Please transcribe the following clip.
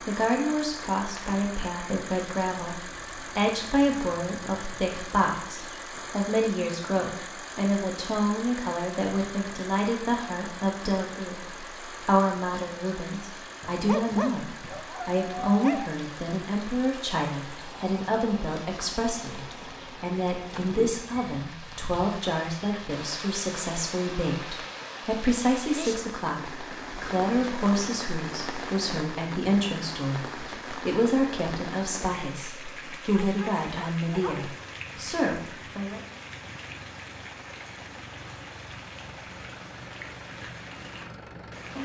The garden was crossed by a path of red gravel, edged by a border of thick box, of many years' growth, and of a tone and color that would have delighted the heart of Delacroix, our modern Rubens. I do not know. I have only heard that an emperor of China had an oven built expressly, and that in this oven 12 jars like this were successfully baked. At precisely 6 o'clock, clatter of horses' hoofs was heard at the entrance door. It was our captain of Spahis, who had arrived on Madeira. Sir,